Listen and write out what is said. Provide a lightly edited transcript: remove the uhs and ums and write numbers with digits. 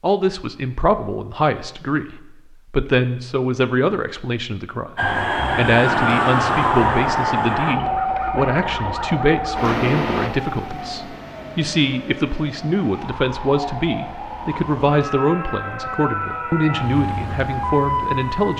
All this was improbable in the highest degree, but then so was every other explanation of the crime. And as to the unspeakable baseness of the deed, what action is too base for a gambler in difficulties? You see, if the police knew what the defense was to be, they could revise their own plans accordingly. Their own ingenuity in having formed an intelligent